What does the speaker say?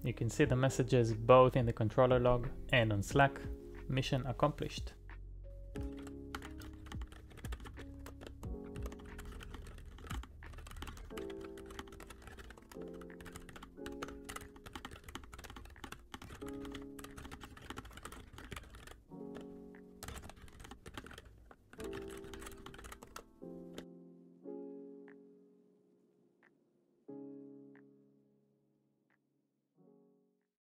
You can see the messages both in the controller log and on Slack. Mission accomplished.